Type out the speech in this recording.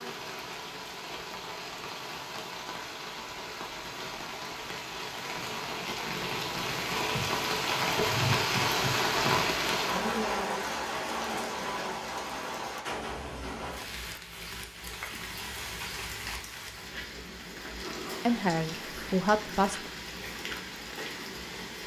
En Herr, who had passed